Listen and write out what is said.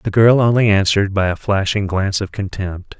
The girl only answered by a flashing glance of contempt.